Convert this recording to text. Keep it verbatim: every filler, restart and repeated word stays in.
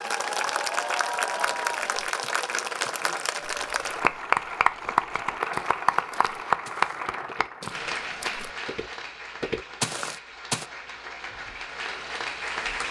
(no speech)